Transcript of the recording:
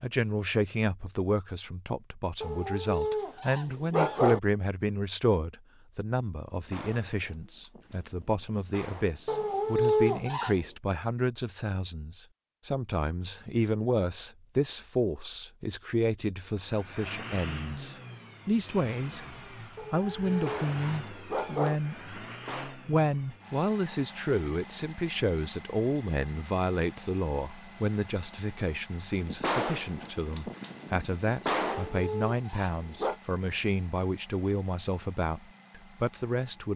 A general shaking up of the workers from top to bottom would result, and when equilibrium had been restored, the number of the inefficients at the bottom of the abyss would have been increased by hundreds of thousands. Sometimes, even worse, this force is created for selfish ends. Leastways, I was window cleaning when... While this is true, it simply shows that all men violate the law when the justification seems sufficient to them. After that, I paid £9 for a machine by which to wheel myself about, but the rest would